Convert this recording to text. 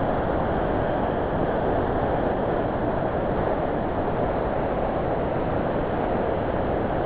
(no speech)